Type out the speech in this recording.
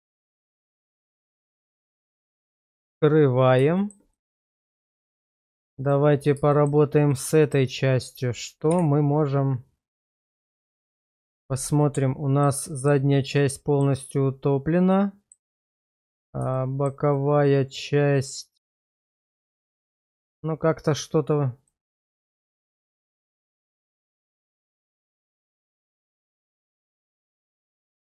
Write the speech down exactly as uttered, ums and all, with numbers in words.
Открываем. Давайте поработаем с этой частью. Что мы можем... Посмотрим, у нас задняя часть полностью утоплена. А боковая часть... Ну, как-то что-то...